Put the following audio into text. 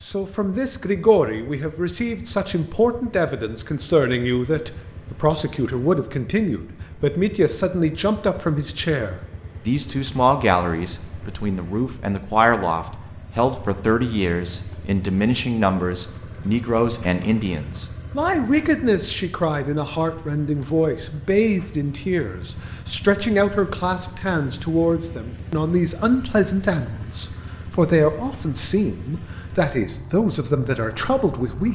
So from this, Grigori, we have received such important evidence concerning you that the prosecutor would have continued, but Mitya suddenly jumped up from his chair. These two small galleries, between the roof and the choir loft, held for 30 years, in diminishing numbers, Negroes and Indians. My wickedness, she cried in a heart-rending voice, bathed in tears, stretching out her clasped hands towards them. On these unpleasant animals, for they are often seen, that is, those of them that are troubled with weakness,